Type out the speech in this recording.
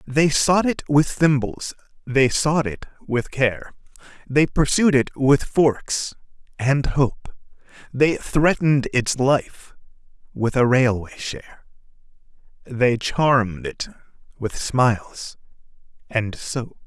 They sought it with thimbles. They sought it with care. They pursued it with forks and hope. They threatened its life with a railway share. They charmed it with smiles and soap.